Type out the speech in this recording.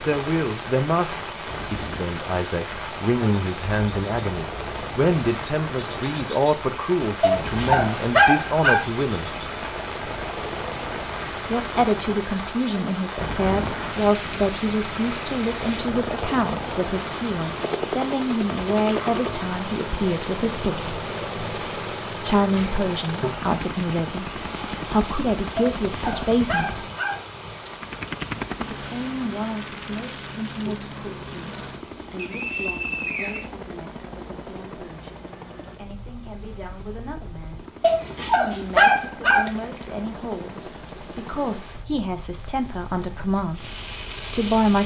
"They will, they must!" exclaimed Isaac, wringing his hands in agony. "When did Templars breed aught but cruelty to men and dishonour to women?" What added to the confusion in his affairs was, that he refused to look into his accounts with his stewards, sending them away every time he appeared with his book. "Charming Persian," answered Noureddin, "how could I be guilty of such baseness? He became one of his most intimate courtiers, and lived long in great happiness with the fair Persian. Anything can be done with another man. He can be mated with almost any whore, because he has his temper under command. To buy my